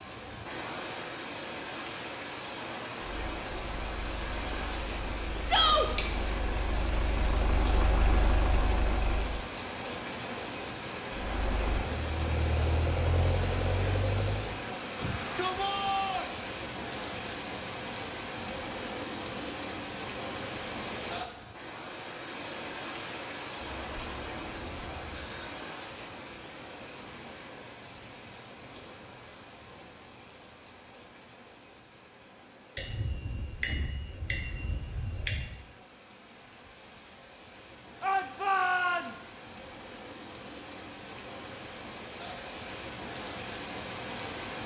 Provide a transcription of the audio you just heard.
(no speech)